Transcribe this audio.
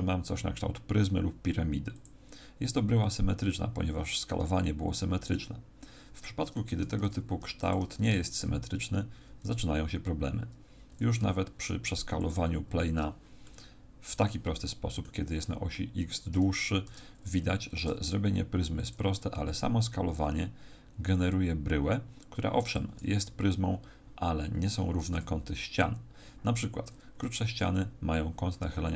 Mam coś na kształt pryzmy lub piramidy. Jest to bryła symetryczna, ponieważ skalowanie było symetryczne. W przypadku, kiedy tego typu kształt nie jest symetryczny, zaczynają się problemy. Już nawet przy przeskalowaniu plana w taki prosty sposób, kiedy jest na osi X dłuższy, widać, że zrobienie pryzmy jest proste, ale samo skalowanie generuje bryłę, która owszem jest pryzmą, ale nie są równe kąty ścian. Na przykład krótsze ściany mają kąt nachylenia